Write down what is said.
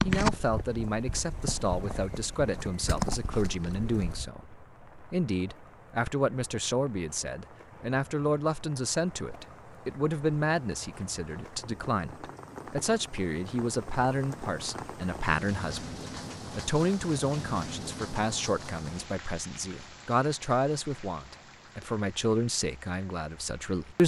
He now felt that he might accept the stall without discredit to himself as a clergyman in doing so. Indeed, after what Mr. Sorby had said, and after Lord Lufton's assent to it, it would have been madness, he considered, to decline it. At such period, he was a pattern parson and a pattern husband, atoning to his own conscience for past shortcomings by present zeal. God has tried us with want, and for my children's sake I am glad of such relief.